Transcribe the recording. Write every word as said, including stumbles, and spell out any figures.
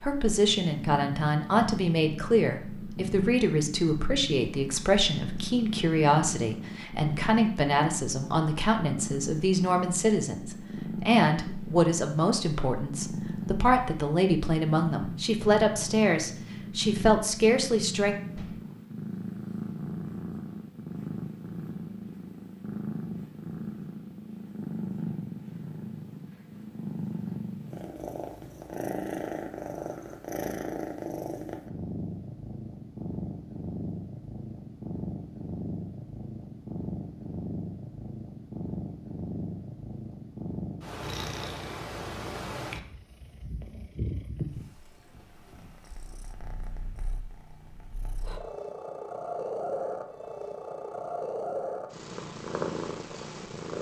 Her position in Carentan ought to be made clear if the reader is to appreciate the expression of keen curiosity and cunning fanaticism on the countenances of these Norman citizens, and, what is of most importance, the part that the lady played among them. She fled upstairs. She felt scarcely strength.